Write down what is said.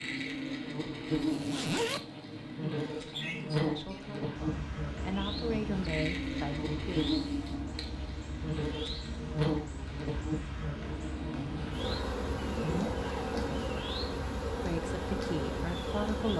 Special code. An operator may, by Bluetooth. Breaks of the key are far below.